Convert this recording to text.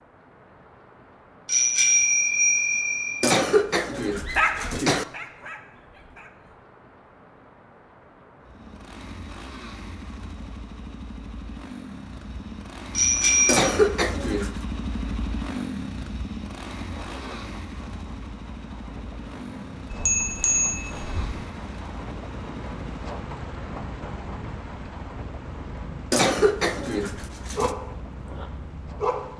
(no speech)